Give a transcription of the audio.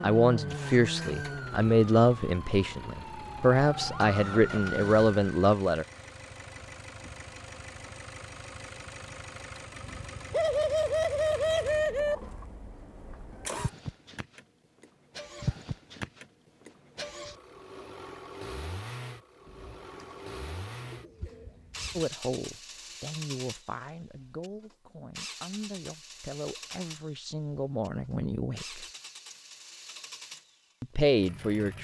I wanted fiercely. I made love impatiently. Perhaps I had written irrelevant love letter. Bullet hole. Then you will find a gold coin under your pillow every single morning when you wake. Paid for your